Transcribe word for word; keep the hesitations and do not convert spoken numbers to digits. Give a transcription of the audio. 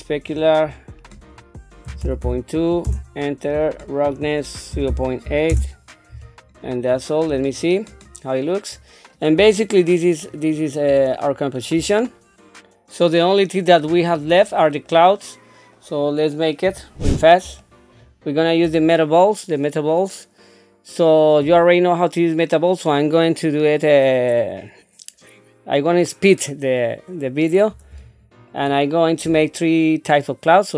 specular zero point two, enter, roughness zero point eight, and that's all. Let me see how it looks. And basically this is this is uh, our composition. So the only thing that we have left are the clouds. So let's make it really fast. We're gonna use the meta balls, the meta balls. So you already know how to use meta balls, so I'm going to do it. Uh, I'm going to speed the the video, and I'm going to make three types of clouds. So